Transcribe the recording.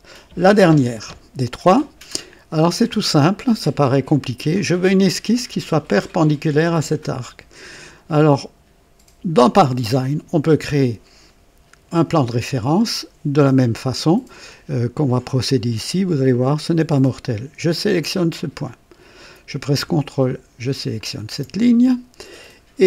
La dernière des trois. Alors c'est tout simple, ça paraît compliqué. Je veux une esquisse qui soit perpendiculaire à cet arc. Alors, dans PartDesign, on peut créer un plan de référence de la même façon qu'on va procéder ici. Vous allez voir, ce n'est pas mortel. Je sélectionne ce point. Je presse CTRL, je sélectionne cette ligne.